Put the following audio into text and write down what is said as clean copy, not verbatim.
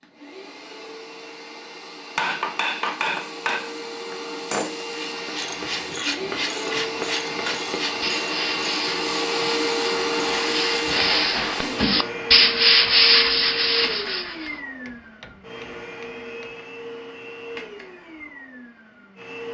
(no speech)